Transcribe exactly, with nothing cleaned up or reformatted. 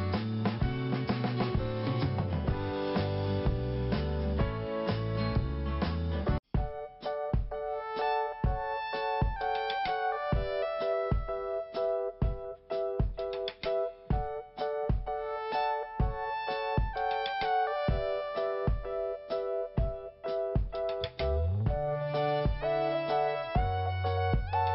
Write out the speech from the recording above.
(no speech)